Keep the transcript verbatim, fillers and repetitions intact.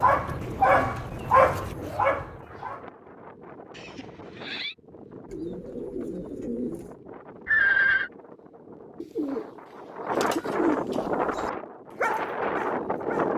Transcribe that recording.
(no speech)